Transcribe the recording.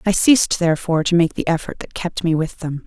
I ceased, therefore, to make the effort that kept me with them.